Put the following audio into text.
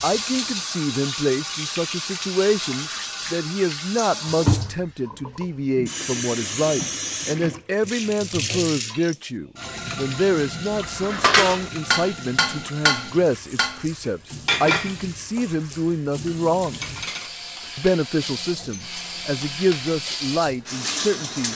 I can conceive him placed in such a situation that he is not much tempted to deviate from what is right. And as every man prefers virtue, when there is not some strong incitement to transgress its precepts, I can conceive him doing nothing wrong. Beneficial system, as it gives us light and certainty